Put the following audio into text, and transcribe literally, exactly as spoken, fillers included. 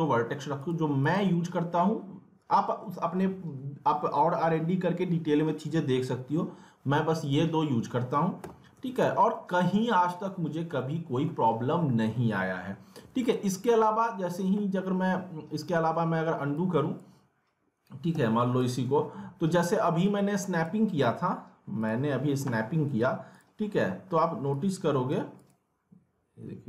Vertex रखूं जो मैं यूज करता हूं। आप अपने आप और आर एन डी करके डिटेल में चीज़ें देख सकती हो, मैं बस ये दो यूज करता हूं, ठीक है। और कहीं आज तक मुझे कभी कोई प्रॉब्लम नहीं आया है, ठीक है। इसके अलावा जैसे ही अगर मैं इसके अलावा मैं अगर अंडू करूं, ठीक है, मान लो इसी को, तो जैसे अभी मैंने स्नैपिंग किया था, मैंने अभी स्नैपिंग किया, ठीक है, तो आप नोटिस करोगे, देखिए